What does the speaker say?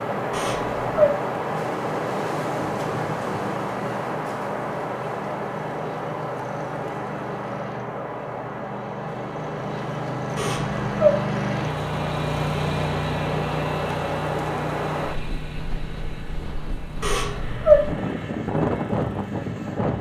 (no speech)